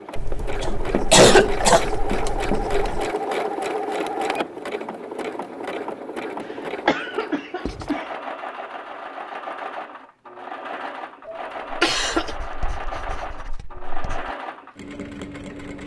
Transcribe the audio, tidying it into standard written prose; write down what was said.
(no speech)